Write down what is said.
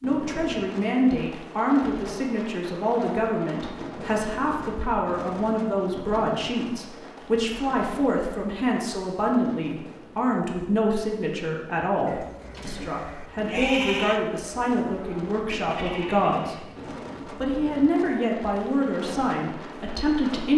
No Treasury mandate, armed with the signatures of all the government, has half the power of one of those broad sheets, which fly forth from hence so abundantly, armed with no signature at all. Struck had old regarded the silent-looking workshop of the gods, but he had never yet by word or sign attempted to